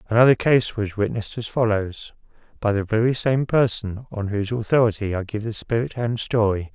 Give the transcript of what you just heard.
Another case was witnessed as follows, by the very same person on whose authority I give the spirit hand story.